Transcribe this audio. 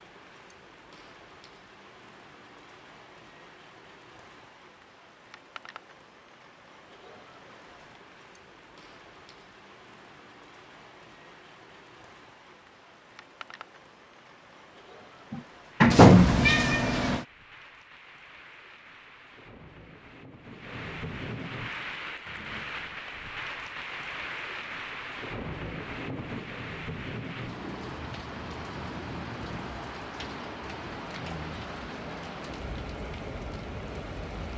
(no speech)